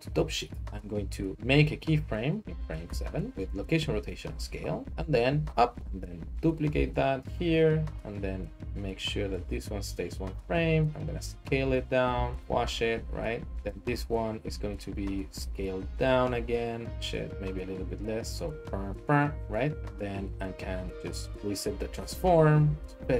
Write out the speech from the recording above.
top sheet. I'm going to make a keyframe in frame 7 with location, rotation, scale, and then up, and then duplicate that here, and then make sure that this one stays 1 frame. I'm going to scale it down, wash it, right? Then this one is going to be scaled down again, maybe a little bit less, so right? Then I can just reset the transform,